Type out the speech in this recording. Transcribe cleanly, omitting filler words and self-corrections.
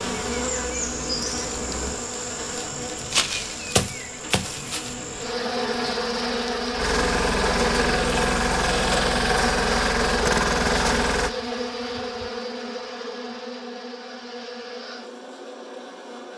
(no speech)